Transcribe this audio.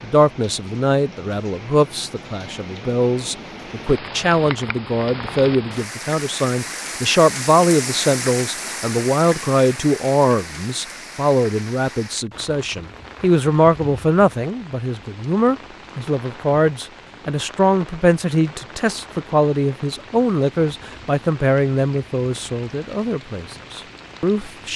The darkness of the night, the rattle of hoofs, the clash of the bells, the quick challenge of the guard, the failure to give the countersign, the sharp volley of the sentinels, and the wild cry to arms followed in rapid succession. He was remarkable for nothing but his good humor, his love of cards, and a strong propensity to test the quality of his own liquors by comparing them with those sold at other places. Ruth